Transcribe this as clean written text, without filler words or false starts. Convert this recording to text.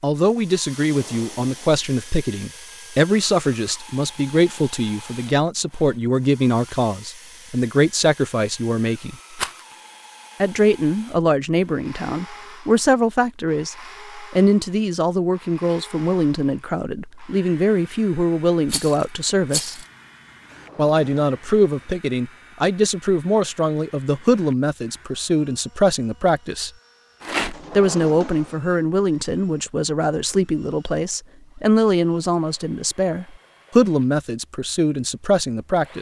Although we disagree with you on the question of picketing, every suffragist must be grateful to you for the gallant support you are giving our cause and the great sacrifice you are making. At Drayton, a large neighboring town, were several factories, and into these all the working girls from Willington had crowded, leaving very few who were willing to go out to service. While I do not approve of picketing, I disapprove more strongly of the hoodlum methods pursued in suppressing the practice. There was no opening for her in Willington, which was a rather sleepy little place, and Lillian was almost in despair. Hoodlum methods pursued in suppressing the practice.